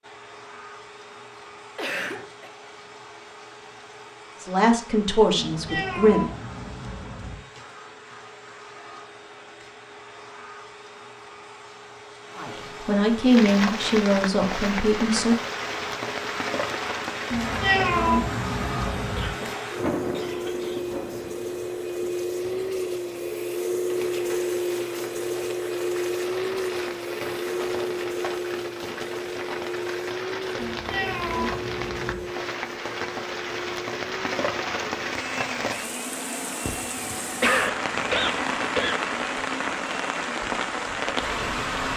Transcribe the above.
His last contortions with grim. When I came in, she rose up and beat me so.